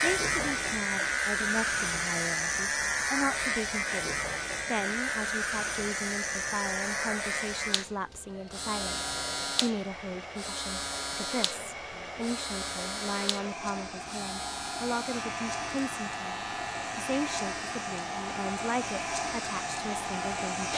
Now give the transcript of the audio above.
Those to be proud are the next in the hierarchy, and not to be considered. Then, as we sat gazing into the fire and conversation was lapsing into silence, he made a hurried confession. But this, and he showed her, lying on the palm of his hand, a locket of a deep crimson tone, the same shape as the blue and ends like it, attached to a single golden